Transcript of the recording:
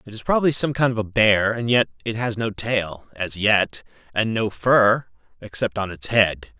It is probably some kind of a bear, and yet it has no tail, as yet, and no fur, except on its head.